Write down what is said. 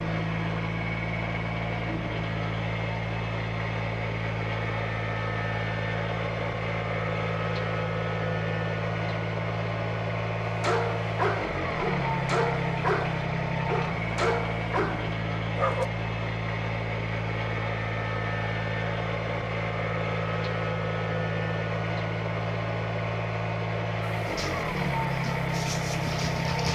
(no speech)